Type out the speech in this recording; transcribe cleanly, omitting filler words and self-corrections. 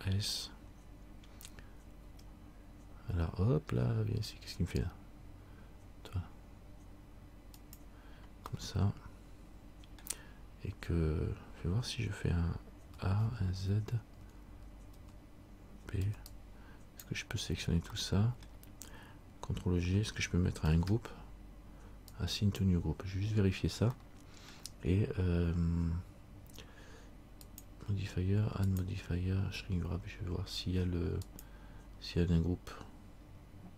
S. Alors hop là, viens ici, qu'est-ce qu'il me fait là? Toi. Comme ça. Et que je vais voir si je fais un A, un Z, B. Est-ce que je peux sélectionner tout ça? CTRL G, est-ce que je peux mettre un groupe? Assign to new group. Je vais juste vérifier ça. Et modifier, add modifier, shrink wrap. Je vais voir s'il y a le, s'il y a un groupe.